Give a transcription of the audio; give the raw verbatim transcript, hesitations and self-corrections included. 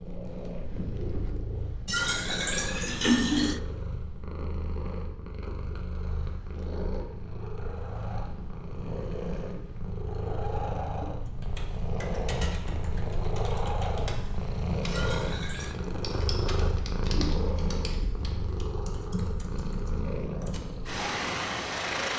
(no speech)